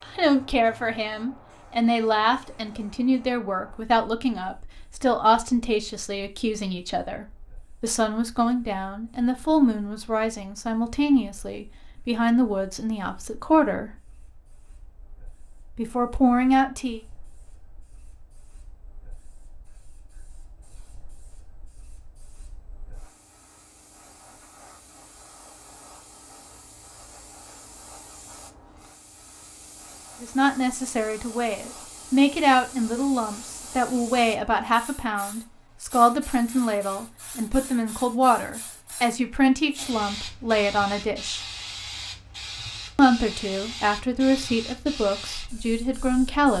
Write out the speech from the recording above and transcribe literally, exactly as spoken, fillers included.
I don't care for him." And they laughed and continued their work without looking up, still ostentatiously accusing each other. The sun was going down, and the full moon was rising simultaneously behind the woods in the opposite quarter. Before pouring out tea, it is not necessary to weigh it. Make it out in little lumps that will weigh about half a pound, scald the print and ladle, and put them in cold water. As you print each lump, lay it on a dish. A month or two after the receipt of the books, Jude had grown callous